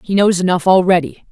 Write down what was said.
He knows enough already.